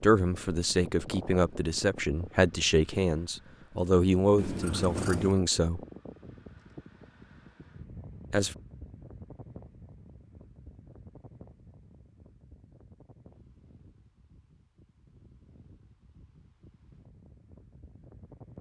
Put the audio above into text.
Durham, for the sake of keeping up the deception, had to shake hands, although he loathed himself for doing so.